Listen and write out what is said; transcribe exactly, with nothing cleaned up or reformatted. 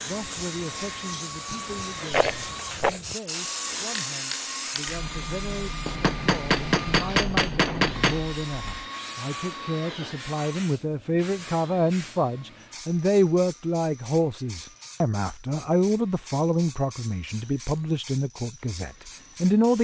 Thus were the affections of the people regained, and they, from hence, began to venerate and admire my dogs more than ever. I took care to supply them with their favourite cover and fudge, and they worked like horses. Time after, I ordered the following proclamation to be published in the Court Gazette, and in all the